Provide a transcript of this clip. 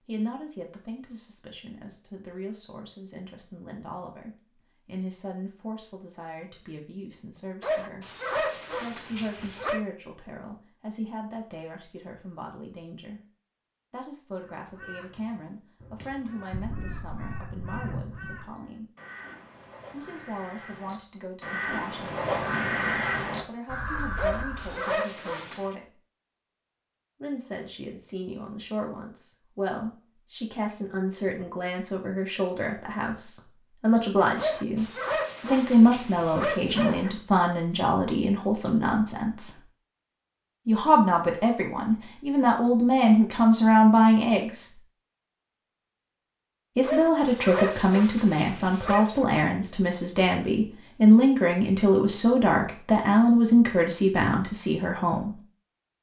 He had not as yet the faintest suspicion as to the real source of his interest in Lynde Oliver, in his sudden forceful desire to be of use and service to her, to rescue her from spiritual peril as he had that day rescued her from bodily danger. "That is a photograph of Ada Cameron, a friend whom I met this summer up in Marwood," said Pauline. Mrs. Wallace had wanted to go to St. Washington that but her husband had bluntly told her that he couldn't afford it. "Lynde said she had seen you on the shore once. Well," she cast an uncertain glance over her shoulder at the house, "I'm much obliged to you. I think they must mellow occasionally into fun and jollity and wholesome nonsense." "You hobnob with everyone, even that old man who comes around buying eggs." Isabel had a trick of coming to the manse on plausible errands to Mrs. Danby, and lingering until it was so dark that Alan was in courtesy bound to see her home.